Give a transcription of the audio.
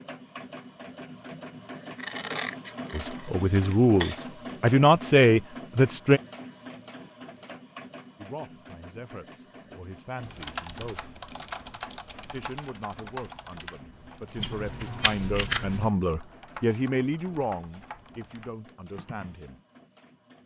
or with his rules. I do not say that strength wrought by his efforts or his fancies in both. Titian would not have worked under them, but Tintoret is kinder and humbler. Yet he may lead you wrong if you don't understand him.